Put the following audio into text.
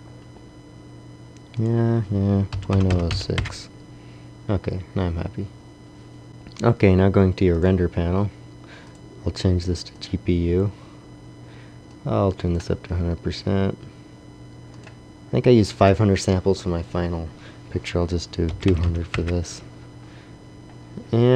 Yeah, 0.006. Okay, now I'm happy. Okay, now going to your render panel. I'll change this to GPU. I'll turn this up to 100%. I think I used 500 samples for my final picture. I'll just do 200 for this. And